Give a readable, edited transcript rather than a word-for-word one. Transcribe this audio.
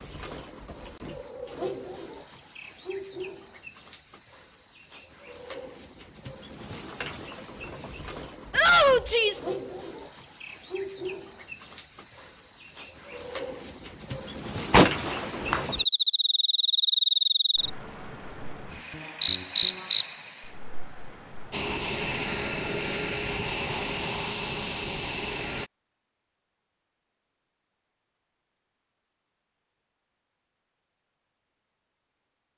Oh, jeez!